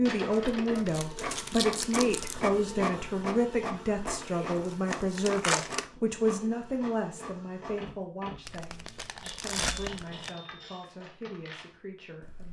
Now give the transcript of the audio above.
the open window, but its mate closed in a terrific death struggle with my preserver, which was nothing less than my faithful watch thing. I can't bring myself to call so hideous a creature